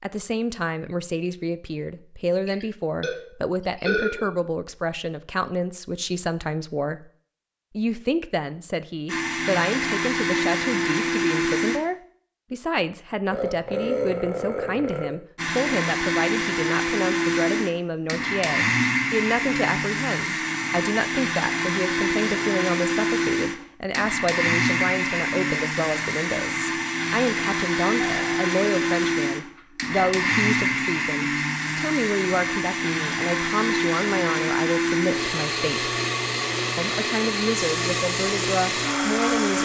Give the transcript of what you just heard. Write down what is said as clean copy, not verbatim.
At the same time, Mercedes reappeared, paler than before, but with that imperturbable expression of countenance which she sometimes wore. "You think, then," said he, "that I am taken to the Chateau d'If to be imprisoned there? Besides, had not the deputy, who had been so kind to him, told him that provided he did not pronounce the dreaded name of Noirtier, he had nothing to apprehend? I do not think that, for he has complained of feeling almost suffocated, and asked why the Venetian blinds were not opened as well as the windows. I am Captain Dantès, a loyal Frenchman, thou accused of treason. Tell me where you are conducting me, and I promise you on my honor I will submit to my fate." A kind of lizard with a vertebra more than usual